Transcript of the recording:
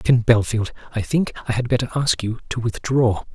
Captain Belfield, I think I had better ask you to withdraw.